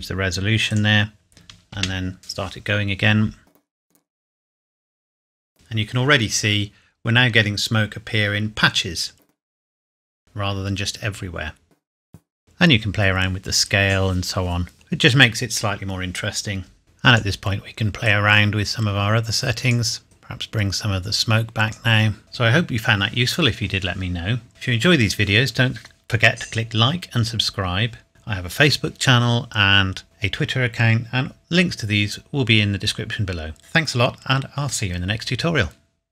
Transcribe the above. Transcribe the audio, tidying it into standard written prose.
the resolution there, and then start it going again. And you can already see we're now getting smoke appear in patches rather than just everywhere. And you can play around with the scale and so on. It just makes it slightly more interesting. And at this point we can play around with some of our other settings, perhaps bring some of the smoke back now. So I hope you found that useful. If you did, let me know. If you enjoy these videos, don't forget to click like and subscribe. I have a Facebook channel and a Twitter account, and links to these will be in the description below. Thanks a lot, and I'll see you in the next tutorial.